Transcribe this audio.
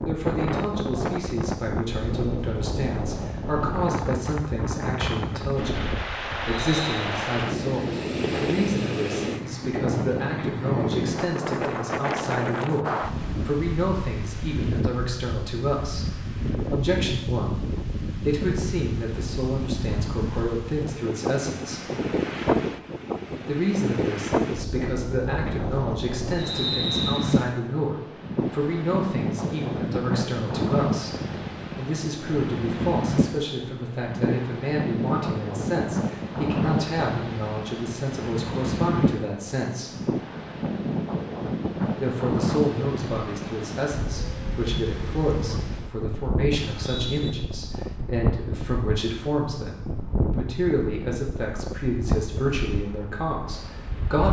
Therefore, the intelligible species by which our intellect understands are caused by some things actually intelligent, existing outside the soul. The reason for this is because the act of knowledge extends to things outside the will, for we know things even that are external to us. Objection 1. It would seem that the soul understands corporeal things through its essence. The reason of this is because the act of knowledge extends to things outside the will, for we know things even that are external to us. And this is proved to be false, especially from the fact that if a man be wanting in a sense, he cannot have any knowledge of the sensibles corresponding to that sense. Therefore the soul knows bodies through its essence, which it employs for the formation of such images, and from which it forms them, materially as effects pre-exist virtually in their cause. God